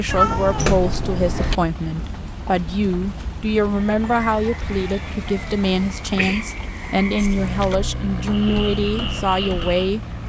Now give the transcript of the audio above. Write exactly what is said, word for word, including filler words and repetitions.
officials were opposed to his appointment. But you, do you remember how you pleaded to give the man his chance, and in your hellish ingenuity saw your way